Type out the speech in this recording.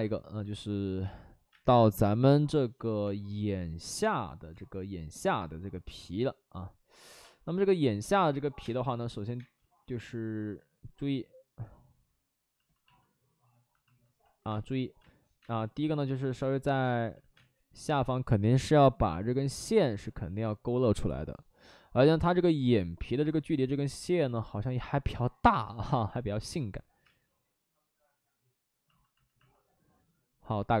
一个就是到咱们这个眼下的这个皮了啊。那么这个眼下的这个皮的话呢，首先就是注意第一个呢就是稍微在下方肯定是要把这根线是肯定要勾勒出来的，而且它这个眼皮的这个距离这根线呢，好像还比较大哈，还比较性感。好，大概。